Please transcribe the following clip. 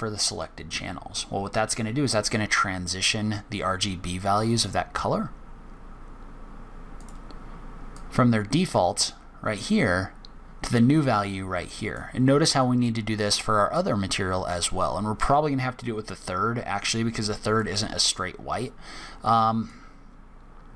for the selected channels. Well, what that's going to do is that's going to transition the RGB values of that color from their default right here to the new value right here. And notice how we need to do this for our other material as well. And we're probably going to have to do it with the third, actually, because the third isn't a straight white.